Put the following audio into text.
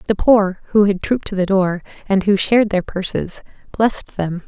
The poor, who had trooped to the door, and who shared their purses, blessed them,